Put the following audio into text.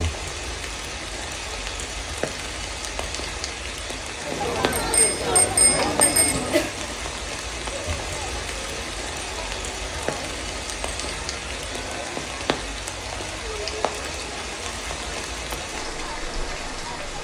(no speech)